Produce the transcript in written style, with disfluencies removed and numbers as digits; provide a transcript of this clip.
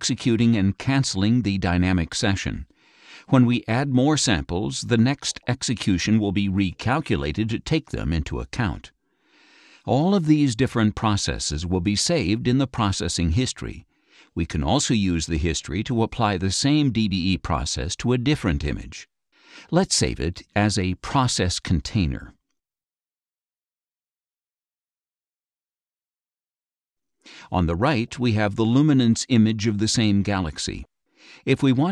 executing and canceling the dynamic session. When we add more samples, the next execution will be recalculated to take them into account. All of these different processes will be saved in the processing history. We can also use the history to apply the same DBE process to a different image. Let's save it as a process container. On the right, we have the luminance image of the same galaxy. If we want